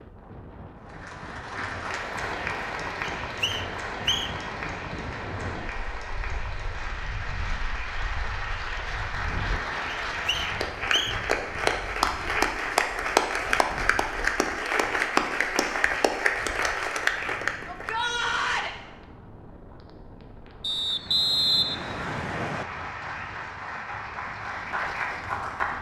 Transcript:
(no speech)